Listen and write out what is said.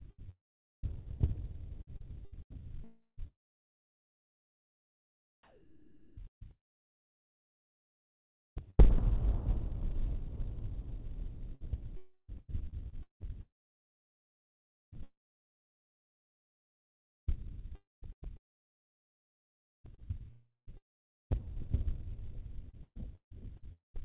(no speech)